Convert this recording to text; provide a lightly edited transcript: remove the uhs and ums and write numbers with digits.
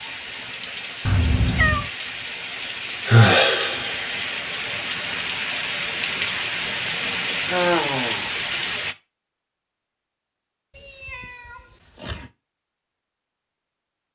(no speech)